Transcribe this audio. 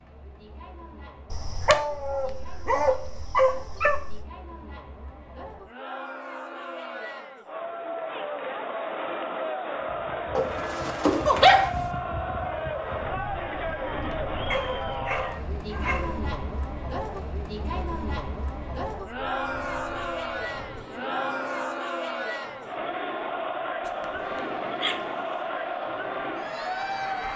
(no speech)